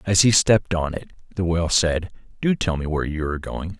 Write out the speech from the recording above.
As he stepped on it, the whale said, "Do tell me where you are going."